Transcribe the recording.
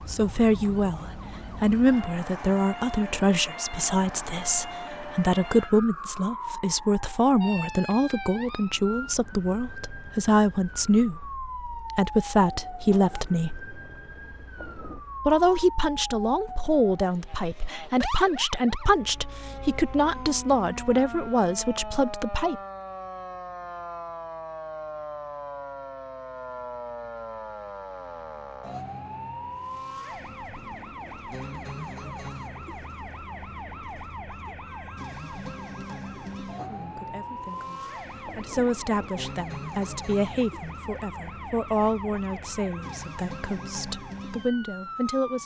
So fare you well, and remember that there are other treasures besides this, and that a good woman's love is worth far more than all the gold and jewels of the world, as I once knew. And with that, he left me. But although he punched a long pole down the pipe, and punched, he could not dislodge whatever it was which plugged the pipe. And so established them as to be a haven forever for all worn-out sailors of that coast. The window until it was